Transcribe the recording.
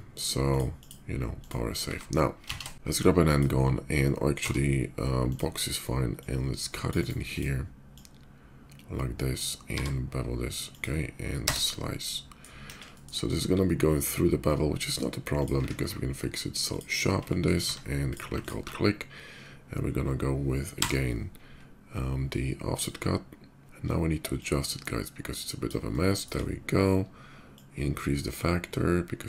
So, you know, power safe. Now, let's grab an end gun, and actually box is fine, and let's cut it in here like this and bevel this, okay, and slice. So this is gonna be going through the bevel, which is not a problem because we can fix it. So sharpen this and click, alt click, and we're gonna go with again the offset cut. And now we need to adjust it, guys, because it's a bit of a mess. There we go. Increase the factor because